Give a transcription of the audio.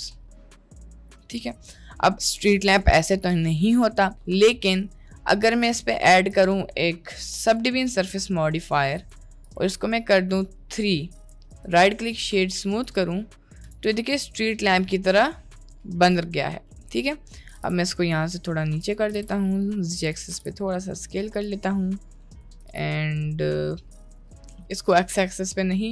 Lamps, ठीक है। अब स्ट्रीट लैंप ऐसे तो नहीं होता, लेकिन अगर मैं इस पे ऐड करूं एक सब डिवीजन सरफेस मॉडिफायर और इसको मैं कर दूं 3, राइट क्लिक शेड स्मूथ करूं, तो देखिए स्ट्रीट लैंप की तरह बन गया है, ठीक है। अब मैं इसको यहाँ से थोड़ा नीचे कर देता हूँ, जी एक्सिस पे थोड़ा सा स्केल कर लेता हूँ एंड इसको एक्स एक्सिस पे नहीं